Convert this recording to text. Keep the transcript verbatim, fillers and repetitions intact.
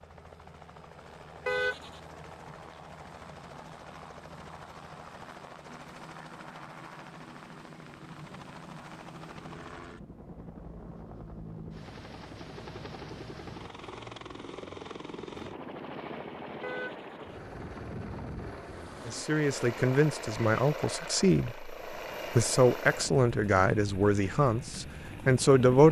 Seriously convinced as my uncle succeed. With so excellent a guide as Worthy Hunts, and so devoted